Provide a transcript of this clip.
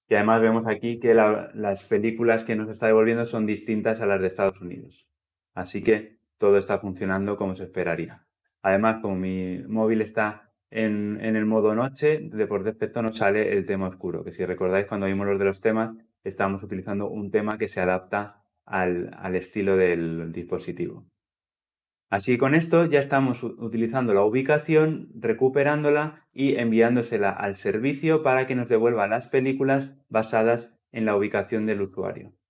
Y además vemos aquí que las películas que nos está devolviendo son distintas a las de Estados Unidos. Así que todo está funcionando como se esperaría. Además, como mi móvil está en el modo noche, por defecto nos sale el tema oscuro, que si recordáis cuando vimos los de los temas, estábamos utilizando un tema que se adapta al estilo del dispositivo. Así que con esto ya estamos utilizando la ubicación, recuperándola y enviándosela al servicio para que nos devuelva las películas basadas en la ubicación del usuario.